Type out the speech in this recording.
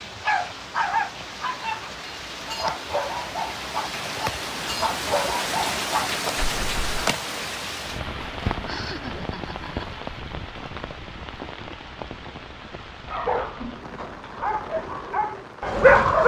(no speech)